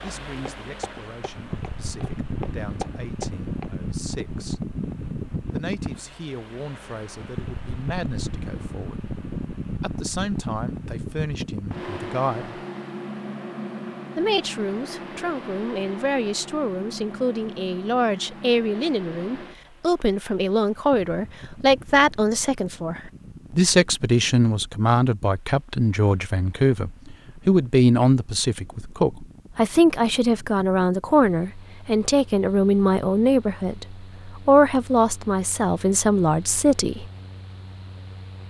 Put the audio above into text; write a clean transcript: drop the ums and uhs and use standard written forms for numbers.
This brings the exploration of the Pacific down to 1806. The natives here warned Fraser that it would be madness to go forward. At the same time, they furnished him with a guide. The maids' rooms, trunk room and various storerooms, including a large, airy linen room, opened from a long corridor like that on the second floor. This expedition was commanded by Captain George Vancouver, who had been on the Pacific with Cook. I think I should have gone around the corner and taken a room in my own neighborhood, or have lost myself in some large city.